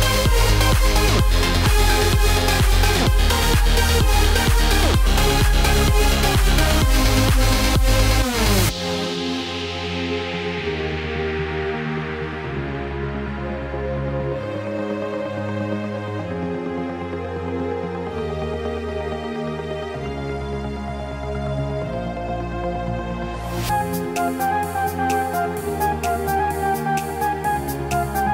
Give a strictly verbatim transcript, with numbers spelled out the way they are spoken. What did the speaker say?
(no speech)